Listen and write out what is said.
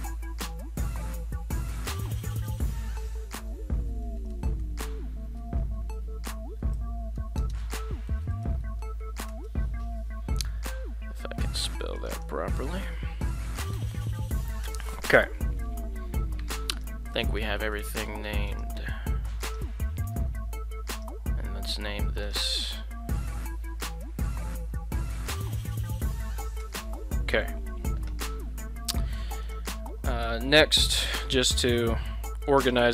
If I can spell that properly. Okay. I think we have everything named. And let's name this. Okay. Next, just to organize